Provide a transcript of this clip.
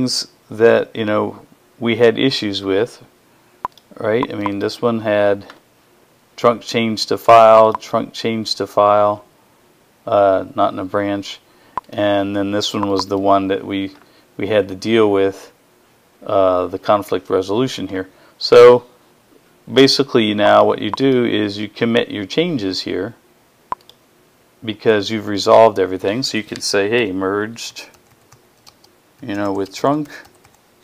that, you know, we had issues with, right? I mean, this one had trunk change to file, trunk change to file, not in a branch, and then this one was the one that we had to deal with the conflict resolution here. So basically now what you do is you commit your changes here because you've resolved everything. So you can say, hey, merged, you know, with trunk,